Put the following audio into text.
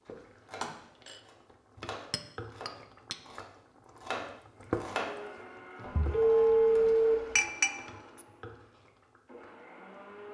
(no speech)